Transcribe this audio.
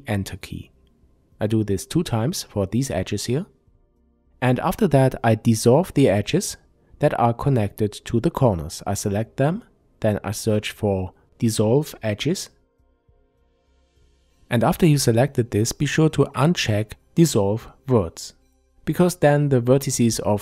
Enter key. I do this 2 times for these edges here. And after that, I dissolve the edges that are connected to the corners. I select them, then I search for Dissolve Edges. And after you selected this, be sure to uncheck Dissolve Words, because then the vertices of